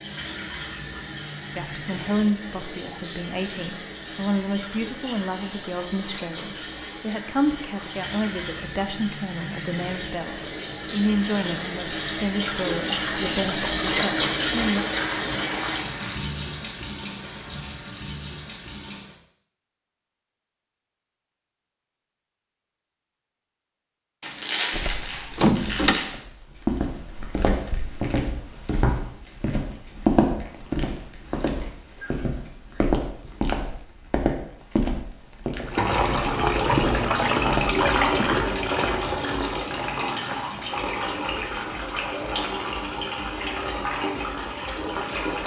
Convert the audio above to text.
Back when Helen Bossier had been 18 and one of the most beautiful and lovable girls in Australia, there had come to Cathcart on a visit a dashing colonel of the name of Bell, in the enjoyment of the most extended furlough for the benefit of himself.